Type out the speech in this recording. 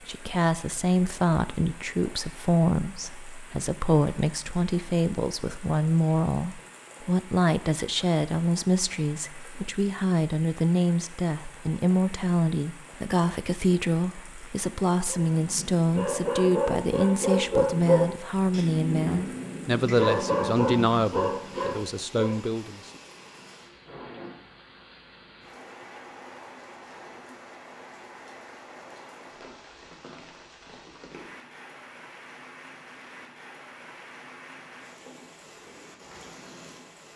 She casts the same thought into troops of forms, as a poet makes 20 fables with one moral. What light does it shed on those mysteries which we hide under the names death and immortality? The Gothic cathedral is a blossoming in stone subdued by the insatiable demand of harmony in man. Nevertheless, it was undeniable that there was a stone building.